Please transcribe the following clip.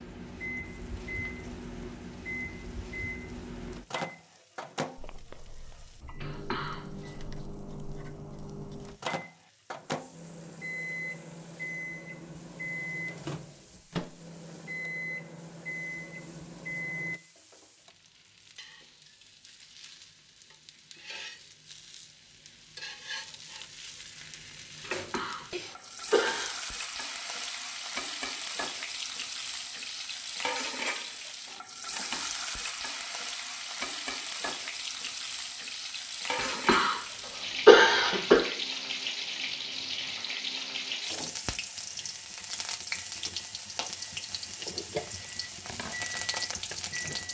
(no speech)